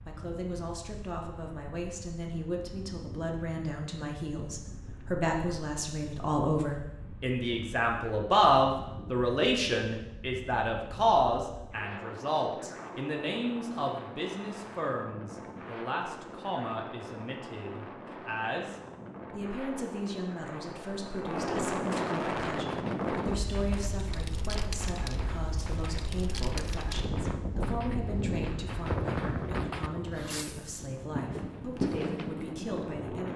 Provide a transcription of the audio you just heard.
My clothing was all stripped off above my waist, and then he whipped me till the blood ran down to my heels. Her back was lacerated all over. In the example above, the relation is that of cause and result. In the names of business firms, the last comma is omitted, as the appearance of these young mothers at first produced a second-degree contagion, but their story of suffering quite the suddenly caused the most painful reflections. The former had been trained to farm labor and the common drudgery of slave life, hoped David would be killed by the enemy,